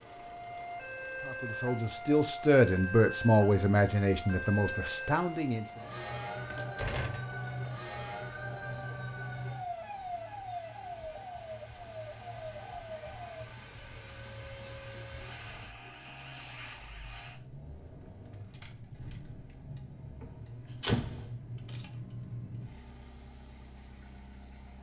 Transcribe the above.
Popular soldiers still stirred in Bert Smallways' imagination at the most astounding incident.